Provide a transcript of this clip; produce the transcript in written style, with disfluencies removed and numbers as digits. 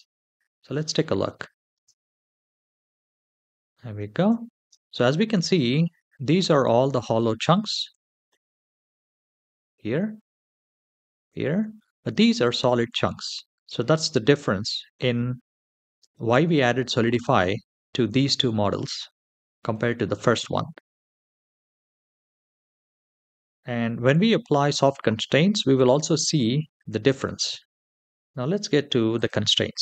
So let's take a look. There we go. So as we can see, these are all the hollow chunks. Here. But these are solid chunks. So that's the difference in why we added Solidify to these two models compared to the first one. And when we apply soft constraints, we will also see the difference. Now let's get to the constraints.